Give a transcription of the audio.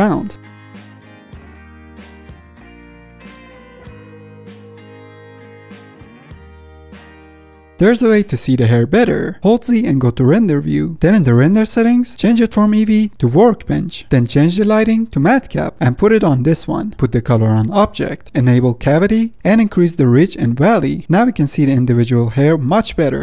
ground. There's a way to see the hair better. Hold Z and go to render view. Then in the render settings, change it from Eevee to workbench. Then change the lighting to madcap and put it on this one. Put the color on object, enable cavity and increase the ridge and valley. Now we can see the individual hair much better.